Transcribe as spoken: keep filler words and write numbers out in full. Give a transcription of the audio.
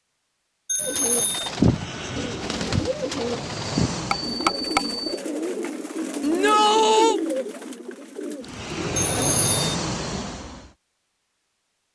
No!